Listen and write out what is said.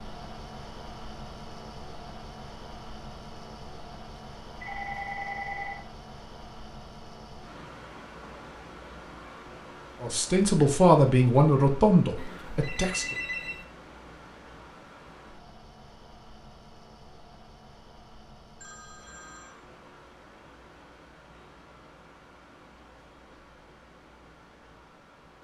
Ostensible father being one Rotondo, a textbook.